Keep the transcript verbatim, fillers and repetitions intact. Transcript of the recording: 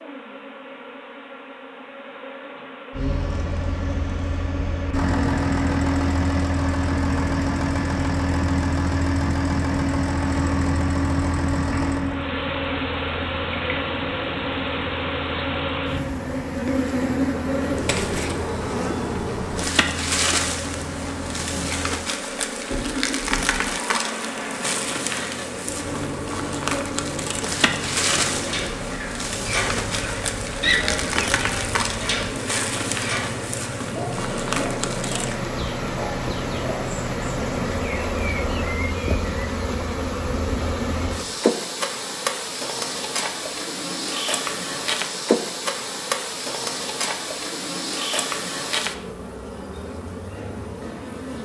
(no speech)